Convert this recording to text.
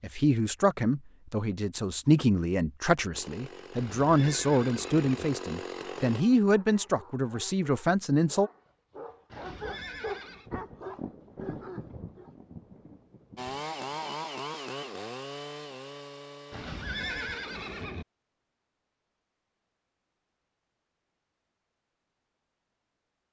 If he who struck him, though he did so sneakingly and treacherously, had drawn his sword and stood and faced him, then he who had been struck would have received offence and insult.